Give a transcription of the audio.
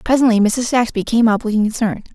Presently, Mrs. Saxby came up looking concerned.